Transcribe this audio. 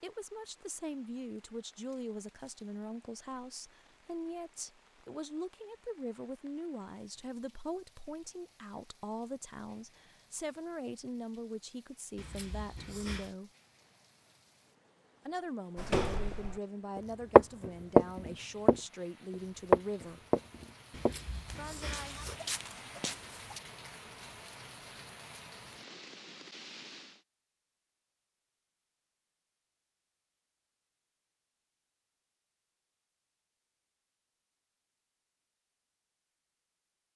It was much the same view to which Julia was accustomed in her uncle's house, and yet it was looking at the river with new eyes to have the poet pointing out all the towns, 7 or 8 in number, which he could see from that window. Another moment, and they would have been driven by another gust of wind down a short street leading to the river. Franz and I...